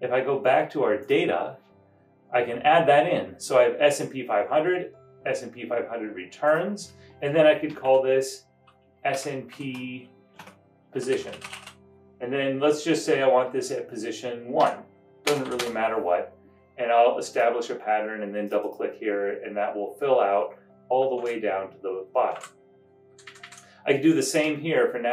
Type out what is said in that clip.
If I go back to our data, I can add that in. So I have S&P 500, S&P 500 returns, and then I could call this S&P position. And then let's just say I want this at position 1. Doesn't really matter what. And I'll establish a pattern and then double click here, and that will fill out all the way down to the bottom. I can do the same here for now.